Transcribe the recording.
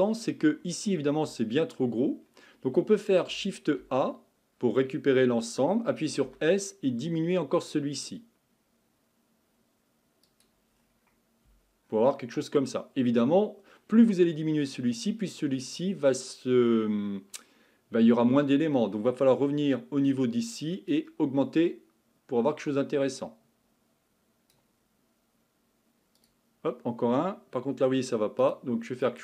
c'est que ici, évidemment, c'est bien trop gros. Donc, on peut faire Shift A pour récupérer l'ensemble, appuyer sur S et diminuer encore celui-ci. Pour avoir quelque chose comme ça. Évidemment, plus vous allez diminuer celui-ci, plus celui-ci va il y aura moins d'éléments. Donc, il va falloir revenir au niveau d'ici et augmenter pour avoir quelque chose d'intéressant. Hop, encore un. Par contre, là, vous voyez, ça ne va pas. Donc, je vais faire